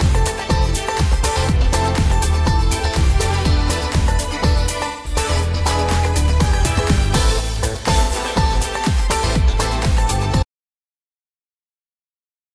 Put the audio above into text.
(no speech)